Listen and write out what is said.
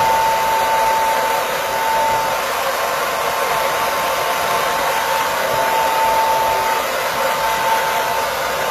(no speech)